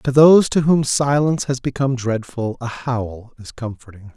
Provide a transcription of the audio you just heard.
To those to whom silence has become dreadful, a howl is comforting.